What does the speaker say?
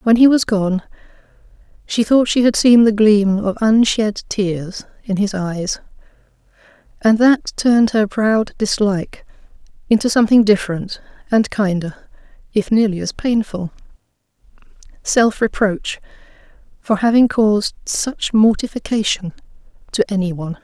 When he was gone, she thought she had seen the gleam of unshed tears in his eyes, and that turned her proud dislike into something different and kinder, if nearly as painful. Self-reproach for having caused such mortification to anyone.